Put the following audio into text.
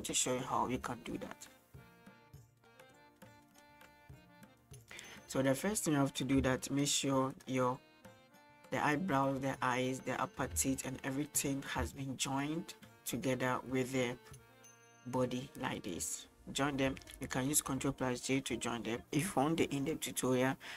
to show you how you can do that. So the first thing you have to do that, make sure the eyebrows, the eyes, the upper teeth and everything has been joined together with the body like this. Join them. You can use Ctrl+J to join them. If you want the in-depth tutorial,